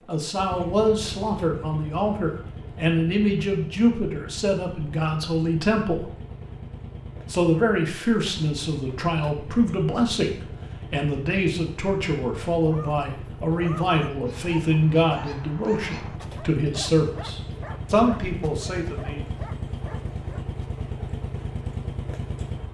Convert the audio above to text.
A sow was slaughtered on the altar, and an image of Jupiter set up in God's holy temple. So the very fierceness of the trial proved a blessing, and the days of torture were followed by a revival of faith in God and devotion to His service. Some people say to me,